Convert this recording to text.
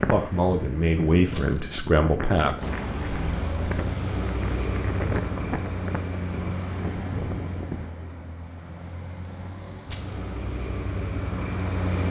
Buck Mulligan made way for him to scramble past.